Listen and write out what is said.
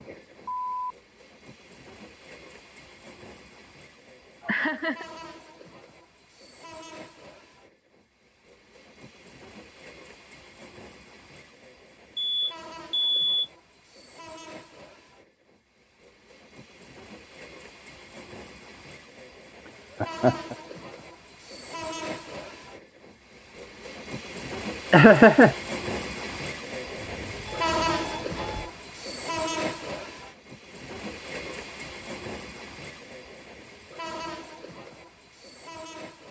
(no speech)